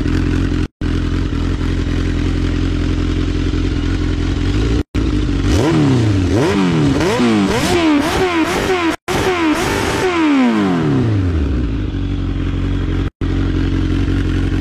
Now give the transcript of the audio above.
(no speech)